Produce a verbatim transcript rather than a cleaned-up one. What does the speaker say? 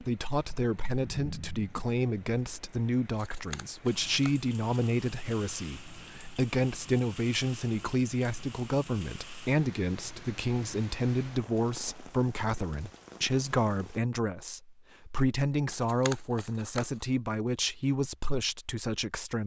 They taught their penitent to declaim against the new doctrines, which she denominated heresy, against innovations in ecclesiastical government, and against the king's intended divorce from Catherine. His garb and dress, pretending sorrow for the necessity by which he was pushed to such extremities.